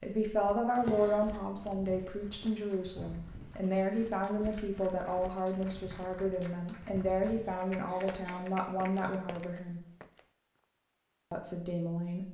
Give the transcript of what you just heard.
It befell that our Lord on Palm Sunday preached in Jerusalem, and there he found in the people that all hardness was harbored in them, and there he found in all the town not one that would harbor him. That's said Dame Elaine.